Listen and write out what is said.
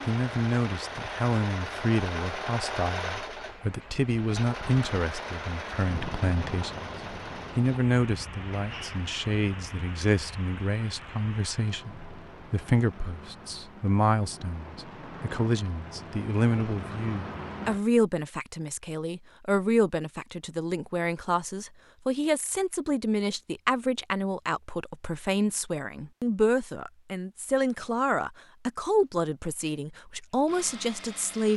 He never noticed that Helen and Frida were hostile, or that Tibby was not interested in current plantations. He never noticed the lights and shades that exist in the grayest conversation, the fingerposts, the milestones, the collisions, the illimitable view. A real benefactor, Miss Cayley, a real benefactor to the link-wearing classes, for he has sensibly diminished the average annual output of profane swearing. Bertha and selling Clara, a cold-blooded proceeding which almost suggested slavery.